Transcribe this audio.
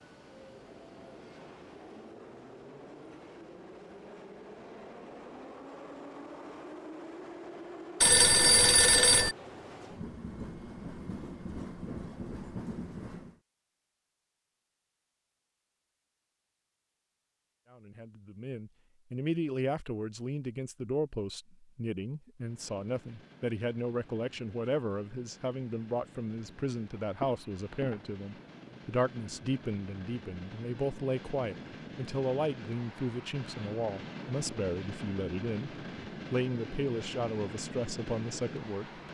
And handed them in, and immediately afterwards leaned against the doorpost, knitting, and saw nothing. That he had no recollection whatever of his having been brought from his prison to that house was apparent to them. The darkness deepened and deepened, and they both lay quiet, until a light gleamed through the chinks in the wall, must bear it if you let it in, laying the palest shadow of a stress upon the second word.